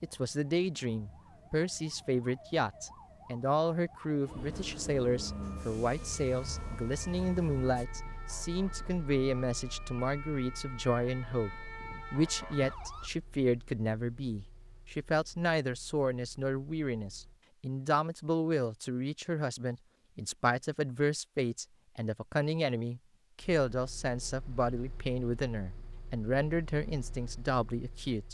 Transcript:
It was the Daydream, Percy's favorite yacht, and all her crew of British sailors, her white sails glistening in the moonlight, seemed to convey a message to Marguerite of joy and hope, which yet she feared could never be. She felt neither soreness nor weariness, indomitable will to reach her husband, in spite of adverse fate and of a cunning enemy, killed all sense of bodily pain within her, and rendered her instincts doubly acute.